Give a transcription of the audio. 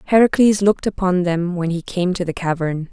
Heracles looked upon them when he came to the cavern.